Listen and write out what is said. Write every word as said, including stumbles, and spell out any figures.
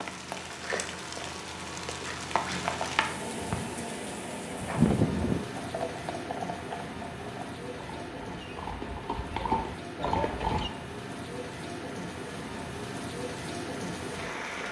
(no speech)